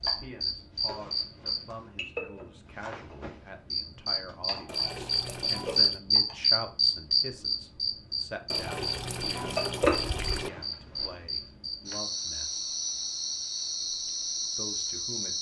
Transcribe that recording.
Pianist paused to thumb his nose casually at the entire audience, and then amid shouts and hisses, sat down and began to play Love Nest. Those to whom it